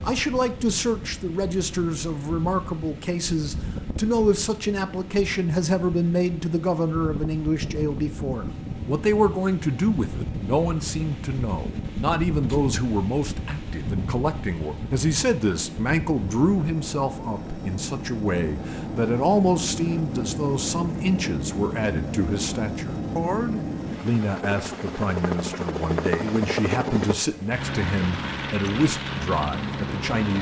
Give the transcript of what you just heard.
I should like to search the registers of remarkable cases to know if such an application has ever been made to the governor of an English jail before. What they were going to do with it, no one seemed to know, not even those who were most active in collecting work. As he said this, Mankell drew himself up in such a way that it almost seemed as though some inches were added to his stature. "Lord?" Lena asked the Prime Minister one day when she happened to sit next to him at a whisk drive at the Chinese